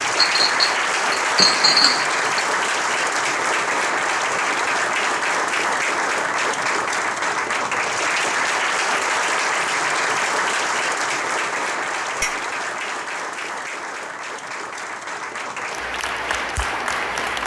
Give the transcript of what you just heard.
(no speech)